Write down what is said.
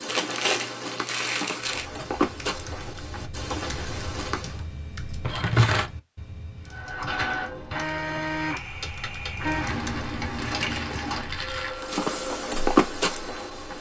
(no speech)